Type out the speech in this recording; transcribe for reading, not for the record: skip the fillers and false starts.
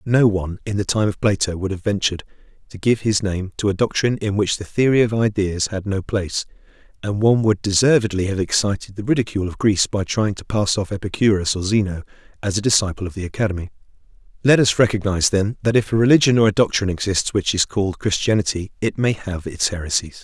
No one in the time of Plato would have ventured to give his name to a doctrine in which the theory of ideas had no place, and one would deservedly have excited the ridicule of Greece by trying to pass off Epicurus or Zeno as a disciple of the Academy. Let us recognize then that if a religion or a doctrine exists which is called Christianity, it may have its heresies.